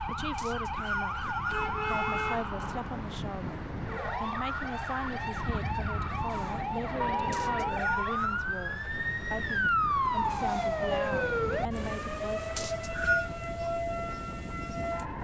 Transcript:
The chief warder came up, gave Maslova a slap on the shoulder, and making a sign with his head for her to follow, led her into the corridor of the women's ward, open and the sounds of loud, animated voices.